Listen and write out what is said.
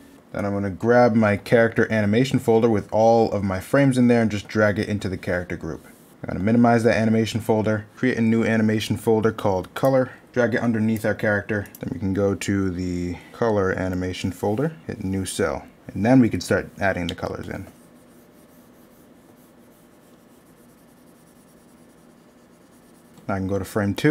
Then I'm going to grab my character animation folder with all of my frames in there and just drag it into the character group. I'm going to minimize that animation folder, create a new animation folder called color, drag it underneath our character. Then we can go to the color animation folder, hit new cell, and then we can start adding the colors in. I can go to frame 2.